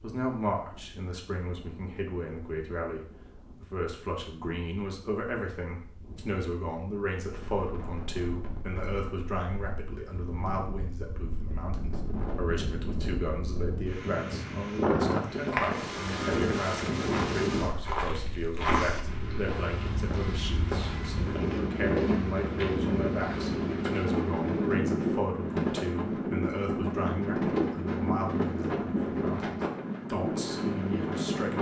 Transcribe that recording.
It was now March, and the spring was making headway in the Great Valley. The first flush of green was over everything. Snows were gone, the rains that followed were gone too, and the earth was drying rapidly under the mild winds that blew from the mountains. A regiment with 2 guns led the advance on the west turnpike, and heavy masses of great marks across the field on the left. Their blankets and rubber sheets were carrying light rolls on their backs. Snows were gone, the rains that followed were gone too, and the earth was drying rapidly under the mild winds that blew from the mountains. Thoughts and needles striking